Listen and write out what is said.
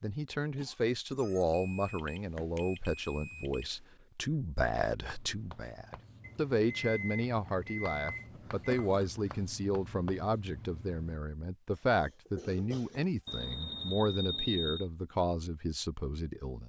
Then he turned his face to the wall, muttering in a low, petulant voice, "Too bad, too bad." Of H. had many a hearty laugh, but they wisely concealed from the object of their merriment the fact that they knew anything more than appeared of the cause of his supposed illness.